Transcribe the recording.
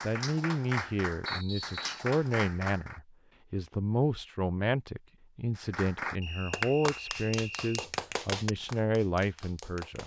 that meeting me here in this extraordinary manner is the most romantic incident in her whole experiences of missionary life in Persia.